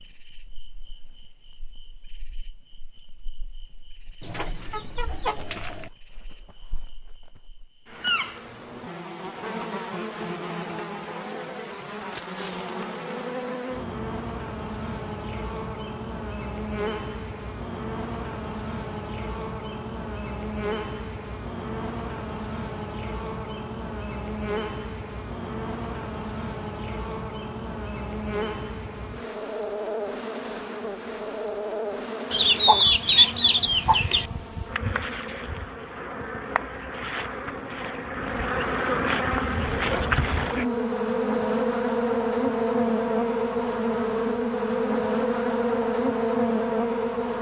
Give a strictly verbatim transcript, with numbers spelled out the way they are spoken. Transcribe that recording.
(no speech)